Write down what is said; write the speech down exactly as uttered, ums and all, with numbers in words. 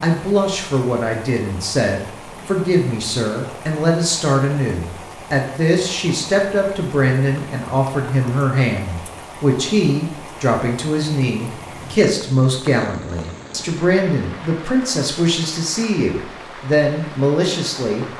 I blush for what I did and said. Forgive me, sir, and let us start anew." At this, she stepped up to Brandon and offered him her hand, which he, dropping to his knee, kissed most gallantly. "Mister Brandon, the princess wishes to see you." Then, maliciously,